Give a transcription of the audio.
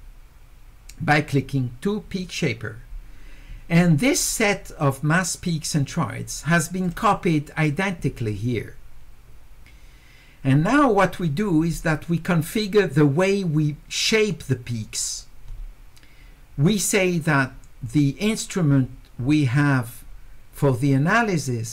by clicking to Peak Shaper. And this set of mass peak centroids has been copied identically here. And now what we do is that we configure the way we shape the peaks. We say that the instrument we have for the analysis